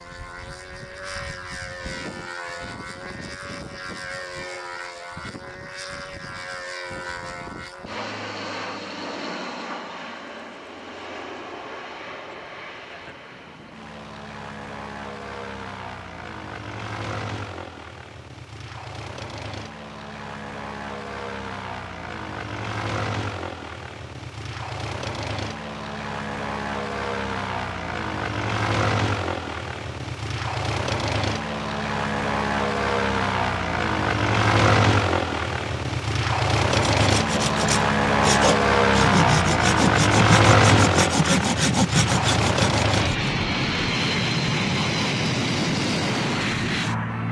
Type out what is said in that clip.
(no speech)